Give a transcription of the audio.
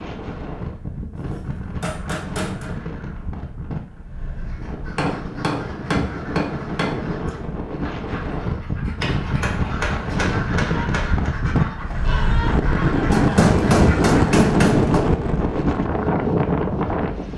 (no speech)